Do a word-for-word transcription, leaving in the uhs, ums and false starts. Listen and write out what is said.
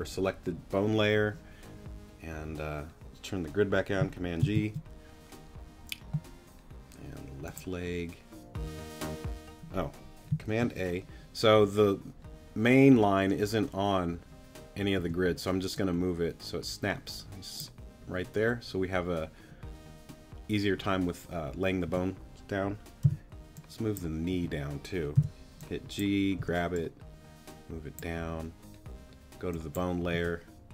selected bone layer, and uh, turn the grid back on, Command G, and left leg, oh, Command A. So the main line isn't on any of the grid, so I'm just going to move it so it snaps right there, so we have a easier time with uh, laying the bone down. Let's move the knee down too. Hit G, grab it, move it down, go to the bone layer,